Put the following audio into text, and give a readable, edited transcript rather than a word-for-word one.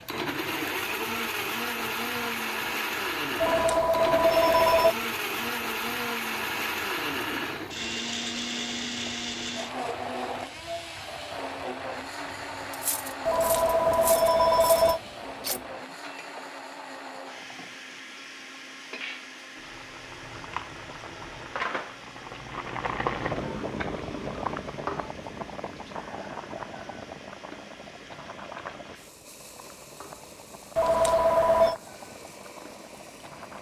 (no speech)